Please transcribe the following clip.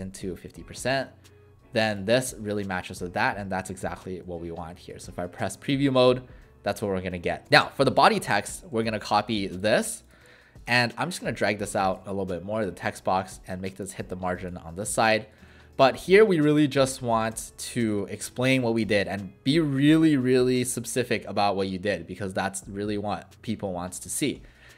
into 50%, then this really matches with that, and that's exactly what we want here. So if I press preview mode, that's what we're going to get. Now for the body text, we're going to copy this, and I'm just going to drag this out a little bit more, the text box, and make this hit the margin on this side. But here we really just want to explain what we did and be really, really specific about what you did, because that's really what people wants to see.